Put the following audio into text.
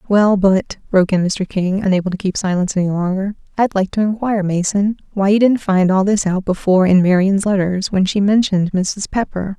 Well, but, broke in Mr. King, unable to keep silence any longer, I'd like to inquire, Mason, why you didn't find all this out before in Marian's letters when she mentioned Mrs. Pepper.